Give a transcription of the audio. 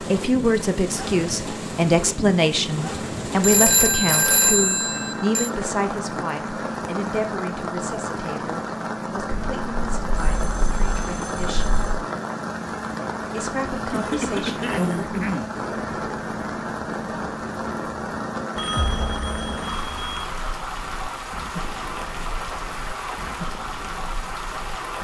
A few words of excuse and explanation, and we left the Count, who, kneeling beside his wife and endeavoring to resuscitate her, was completely mystified at the strange recognition. A scrap of conversation